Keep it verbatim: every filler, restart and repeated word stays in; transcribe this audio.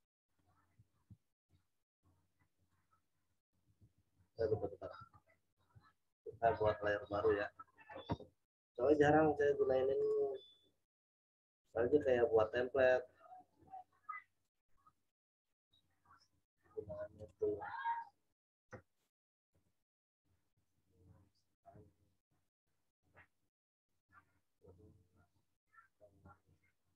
Ya, bentar. Kita buat layar baru ya. Soalnya jarang saya gunain ini. Soalnya kayak buat template. Gunaannya tuh.